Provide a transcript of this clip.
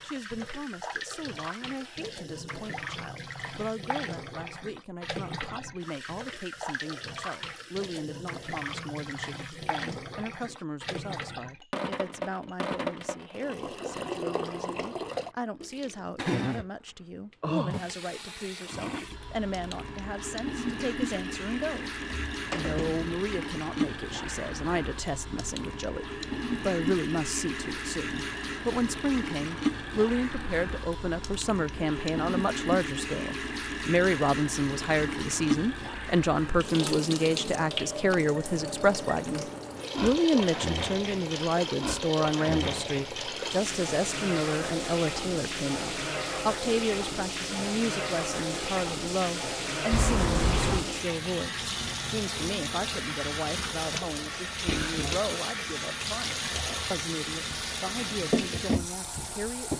She has been promised it so long, and I hate to disappoint the child. But our girl left last week, and I cannot possibly make all the cakes and things herself. Lillian did not promise more than she could perform, and her customers were satisfied. If it's about my going to see Harriet, said Lillian easily, I don't see as how it can matter much to you. A woman has a right to please herself, and a man ought to have sense to take his answer and go. No, Maria cannot make it, she says, and I detest messing with Joey. But I really must see to it soon. But when spring came, Lillian prepared to open up her summer campaign on a much larger scale. Mary Robinson was hired for the season, and John Perkins was engaged to act as carrier with his express wagon. Lillian Mitchell turned into the dry goods store on Randall Street, just as Esther Miller and Ella Taylor came out. Octavia was practicing her music lesson in the parlor below, and singing in a sweet, still voice. Seems to me if I couldn't get a wife without hoeing 15 in a row, I'd give up trying. Like an idiot. The idea of me going after Harriet